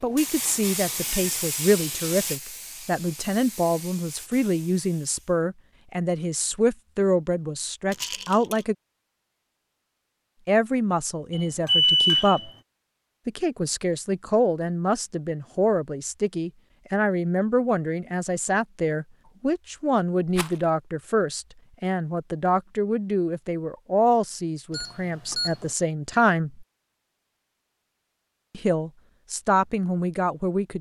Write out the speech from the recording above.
but we could see that the pace was really terrific, that Lieutenant Baldwin was freely using the spur, and that his swift thoroughbred was stretched out like every muscle in his effort to keep up. The cake was scarcely cold and must have been horribly sticky, and I remember wondering as I sat there which one would need the doctor first, and what the doctor would do if they were all seized with cramps at the same time. Hill, stopping when we got where we could